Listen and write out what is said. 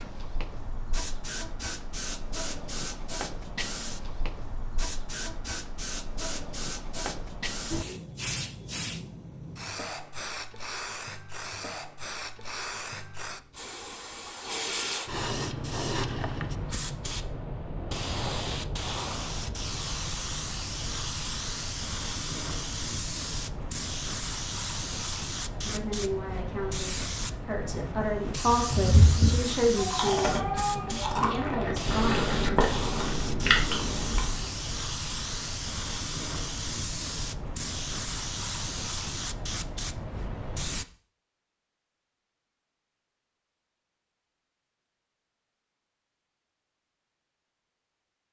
Remembering why I counted her to utter the falsehood, she assured me the animal was fine.